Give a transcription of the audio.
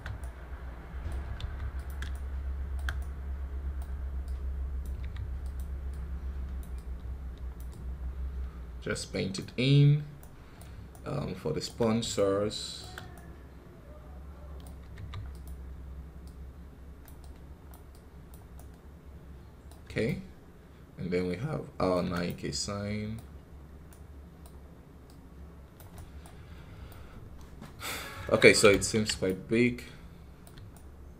Just paint it in. For the sponsors, okay, and then we have our Nike sign. Okay, so it seems quite big.